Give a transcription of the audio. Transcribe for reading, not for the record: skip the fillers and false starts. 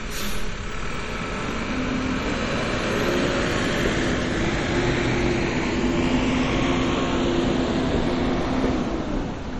(no speech)